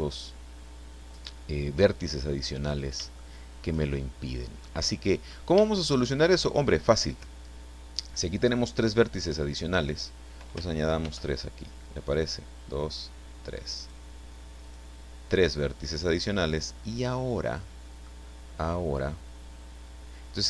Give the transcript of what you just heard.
vértices adicionales que me lo impiden. Así que, ¿cómo vamos a solucionar eso? Hombre, fácil. Si aquí tenemos 3 vértices adicionales, pues añadamos 3 aquí. ¿Le parece? 2, 3. 3 vértices adicionales. Y ahora, entonces